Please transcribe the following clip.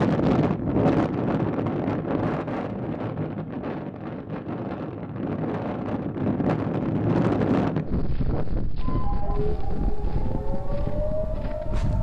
(no speech)